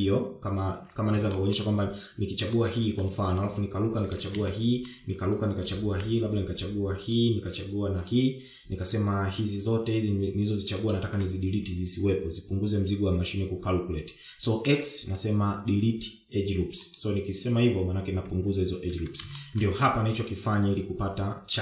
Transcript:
hiyo kama naweza kuonyesha kwamba nikichagua hii kwa mfano alafu nikaruka nikachagua hii, nikaruka nikachagua hii, labda nikachagua hii, nikachagua na hii, nikasema hizi zote hizi nilizozichagua nataka nizidelete zisiwepo, zipunguze mzigo wa mashine kucalculate. So X nasema delete edge loops. So nikisema hivyo maana yake napunguza hizo edge loops. Ndio hapa nilichokifanya ili kupata